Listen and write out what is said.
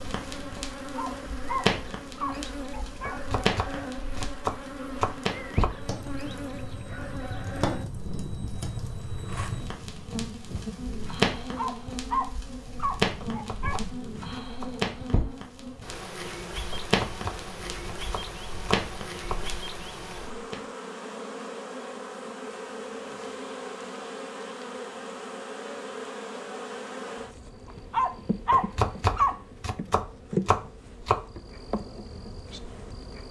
(no speech)